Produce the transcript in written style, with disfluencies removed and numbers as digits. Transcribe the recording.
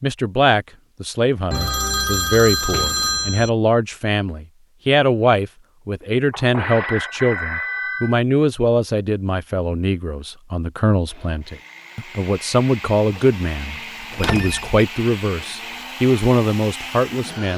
Mr. Black, the slave hunter, was very poor and had a large family. He had a wife with 8 or 10 helpless children, whom I knew as well as I did my fellow Negroes on the Colonel's plantation, of what some would call a good man, but he was quite the reverse. He was one of the most heartless men